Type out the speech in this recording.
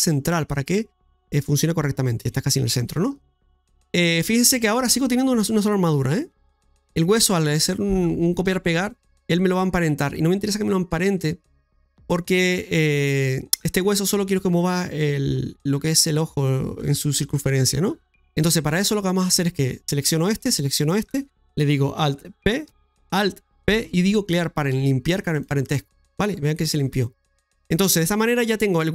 central para que funcione correctamente. Está casi en el centro, ¿no? Fíjense que ahora sigo teniendo una sola armadura, ¿eh? El hueso, al ser un copiar-pegar, él me lo va a emparentar. Y no me interesa que me lo emparente porque este hueso solo quiero que mueva lo que es el ojo en su circunferencia, ¿no? Entonces para eso lo que vamos a hacer es que selecciono este, le digo Alt P y digo Clear Parent, limpiar parentesco, ¿vale? Vean que se limpió. Entonces de esta manera ya tengo el